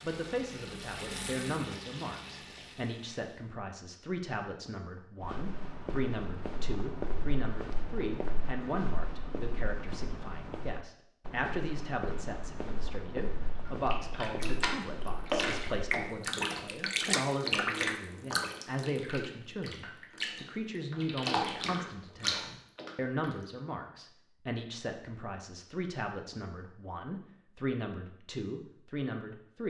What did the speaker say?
But the faces of the tablets bear numbers or marks, and each set comprises 3 tablets numbered 1, 3 numbered 2, 3 numbered 3, and 1 marked with a character signifying a guest. After these tablet sets have been distributed, a box called the tablet box is placed before the first player, and all is ready for the game. As they approach maturity, the creatures need almost constant attention. Their numbers are marks, and each set comprises 3 tablets numbered 1, 3 numbered 2, 3 numbered 3,